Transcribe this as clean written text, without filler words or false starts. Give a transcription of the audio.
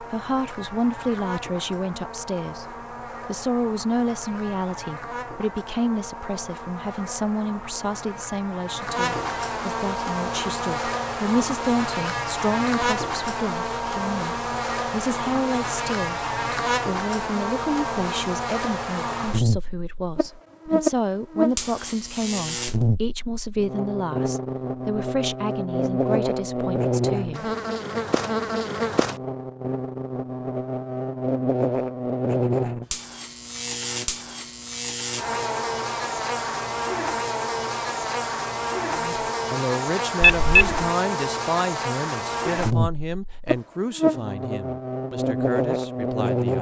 Her heart was wonderfully lighter as she went upstairs. The sorrow was no less in reality, but it became less oppressive from having someone in precisely the same relation to her as that in which she stood. When Mrs. Thornton, strong and prosperous with life, came in, Mrs. Hale lay still, although from the look on her face she was evidently conscious of who it was. And so, when the paroxysms came on, each more severe than the last, there were fresh agonies and greater disappointments to him. And the rich men of his time despised him and spit upon him and crucified him, Mr. Curtis, replied the other.